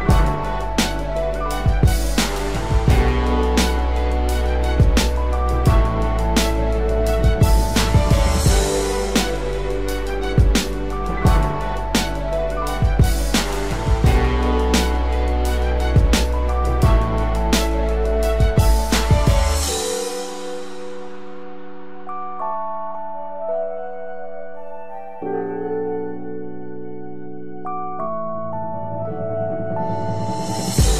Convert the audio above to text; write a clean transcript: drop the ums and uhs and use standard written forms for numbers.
(no speech)